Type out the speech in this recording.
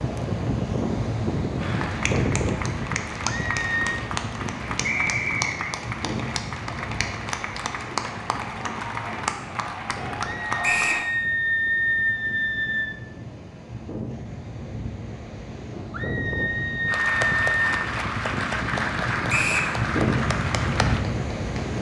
(no speech)